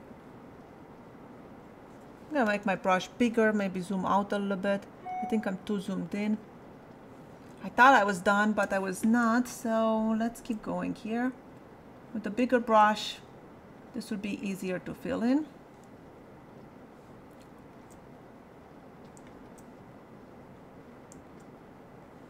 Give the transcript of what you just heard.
I'm gonna make my brush bigger, maybe zoom out a little bit. I think I'm too zoomed in. I thought I was done, but I was not, so let's keep going here. With a bigger brush, this would be easier to fill in.